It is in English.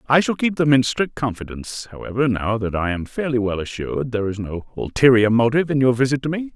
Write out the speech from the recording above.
I shall keep them in strict confidence, however, now that I am fairly well assured there is no ulterior motive in your visit to me.